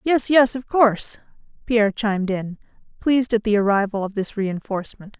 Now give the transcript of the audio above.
Yes, of course, Pierre chimed in, pleased at the arrival of this reinforcement.